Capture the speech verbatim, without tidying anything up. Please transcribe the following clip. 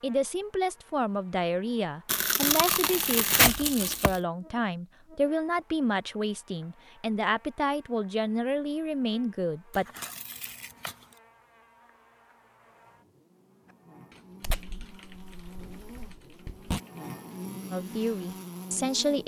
is the simplest form of diarrhea. Unless the disease continues for a long time, there will not be much wasting, and the appetite will generally remain good. But theory essentially